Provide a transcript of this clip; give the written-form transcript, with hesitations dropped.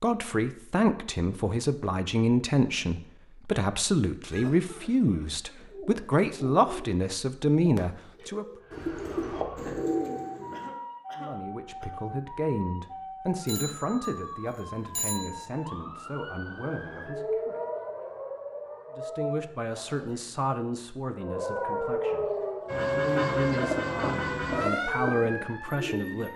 Godfrey thanked him for his obliging intention, but absolutely refused, with great loftiness of demeanour, to money which Pickle had gained, and seemed affronted at the other's entertaining a sentiment so unworthy of his character. Distinguished by a certain sodden swarthiness of complexion, dimness of eye, and pallor and compression of lip.